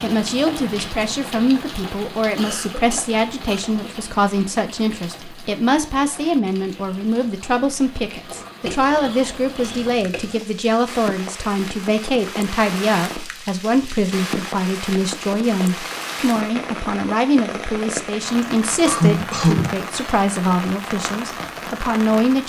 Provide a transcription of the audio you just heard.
It must yield to this pressure from the people, or it must suppress the agitation which was causing such interest. It must pass the amendment or remove the troublesome pickets. The trial of this group was delayed to give the jail authorities time to vacate and tidy up, as one prisoner confided to Miss Joy Young. Maury, upon arriving at the police station, insisted, to the great surprise of all the officials, upon knowing the